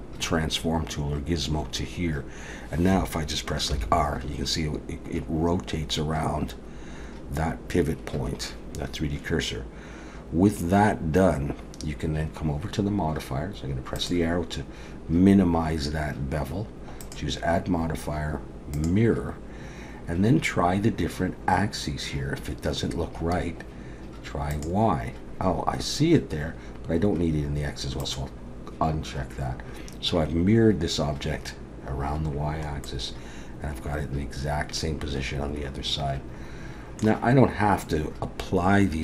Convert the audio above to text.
transform tool or gizmo to here. And now if I just press like R, you can see it rotates around that pivot point, that 3D cursor. With that done, you can then come over to the modifiers. I'm going to press the arrow to minimize that bevel. Choose Add Modifier, Mirror, and then try the different axes here. If it doesn't look right, try Y. Oh, I see it there, but I don't need it in the X as well, so I'll uncheck that. So I've mirrored this object around the Y-axis, and I've got it in the exact same position on the other side. Now, I don't have to apply these